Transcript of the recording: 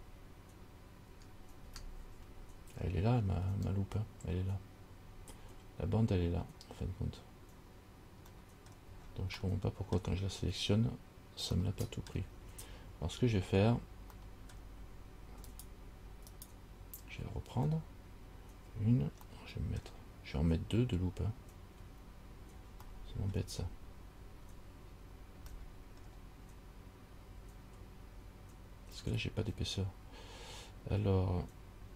Elle est là, ma loupe, hein. Elle est là. La bande, elle est là, en fin de compte. Donc je ne comprends pas pourquoi quand je la sélectionne, ça me l'a pas tout pris. Alors ce que je vais faire, je vais reprendre une, je vais en mettre deux de loupe. Hein. Ça m'embête ça. Parce que là j'ai pas d'épaisseur. Alors